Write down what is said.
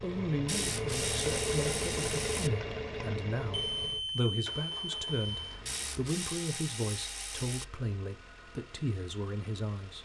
only and now, though his back was turned, the whimpering of his voice told plainly that tears were in his eyes.